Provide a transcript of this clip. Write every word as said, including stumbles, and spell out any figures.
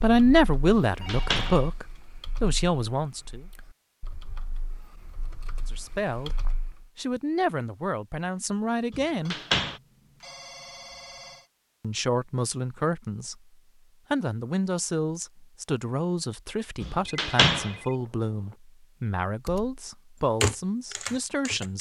But I never will let her look at the book, though she always wants to. As they're spelled, she would never in the world pronounce them right again. In short muslin curtains, and on the windowsills stood rows of thrifty potted plants in full bloom. Marigolds, balsams, nasturtiums,